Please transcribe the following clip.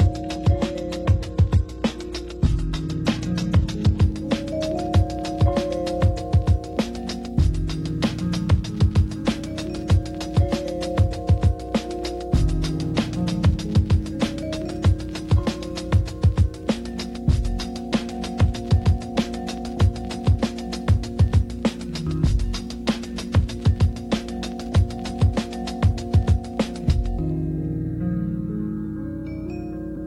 (no speech)